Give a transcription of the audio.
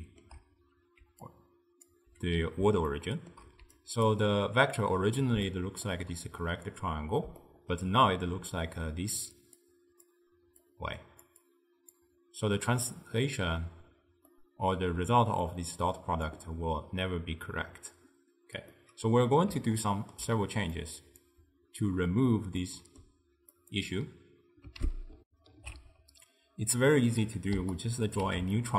the word origin. So the vector originally it looks like this correct triangle, but now it looks like this way. So the translation or the result of this dot product will never be correct. Okay, so we're going to do several changes to remove this issue. It's very easy to do. We just draw a new triangle.